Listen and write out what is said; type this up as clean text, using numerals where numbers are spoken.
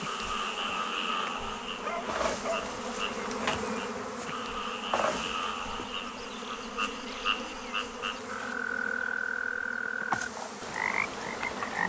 (no speech)